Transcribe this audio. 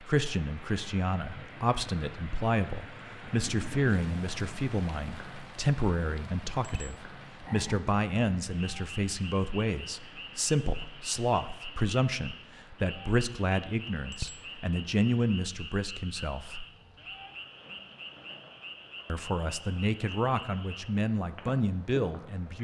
Christian and Christiana, obstinate and pliable, Mr. Fearing and Mr. Feeblemind, temporary and talkative, Mr. By-ends and Mr. Facing both ways, simple, sloth, presumption, that brisk lad ignorance, and the genuine Mr. Brisk himself. For us the naked rock on which men like Bunyan build and